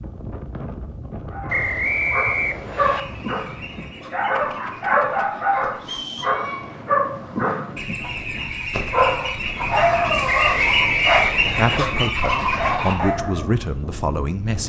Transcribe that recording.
scrap of paper on which was written the following message: